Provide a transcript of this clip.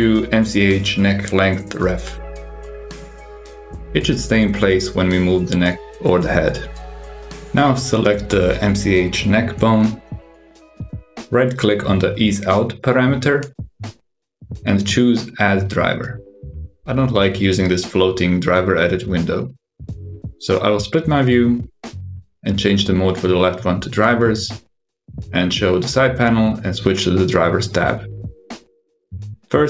MCH neck length ref. It should stay in place when we move the neck or the head. Now select the MCH neck bone, right click on the ease out parameter and choose add driver. I don't like using this floating driver edit window. So I will split my view and change the mode for the left one to drivers and show the side panel and switch to the drivers tab. First,